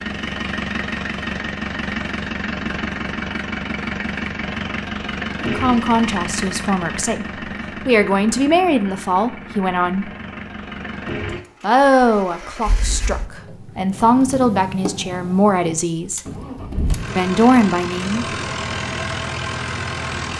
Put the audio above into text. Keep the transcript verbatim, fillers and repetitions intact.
In calm contrast to his former say, "We are going to be married in the fall," he went on. Oh, a clock struck, and Thong settled back in his chair more at his ease. Van Doren by name.